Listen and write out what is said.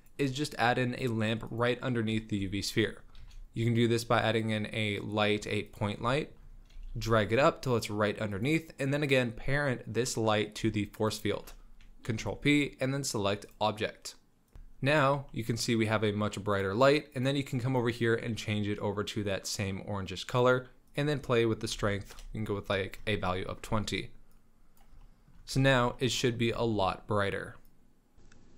is just add in a lamp right underneath the UV sphere. You can do this by adding in a light, a point light, drag it up till it's right underneath, and then again parent this light to the force field. Control P and then select Object. Now you can see we have a much brighter light, and then you can come over here and change it over to that same orangish color and then play with the strength. You can go with like a value of 20. So now it should be a lot brighter.